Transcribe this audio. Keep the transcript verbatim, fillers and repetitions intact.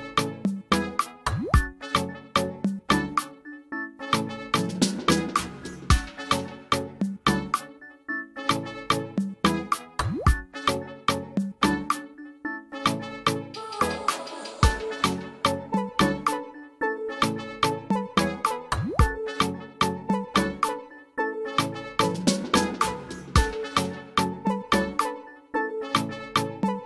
(no speech)